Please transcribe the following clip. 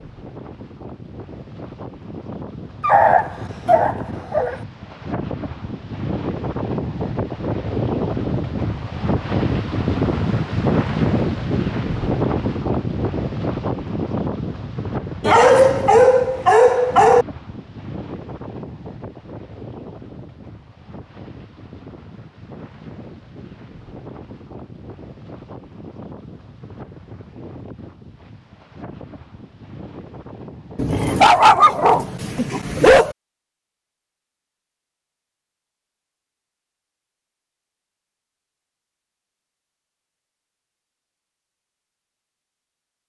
(no speech)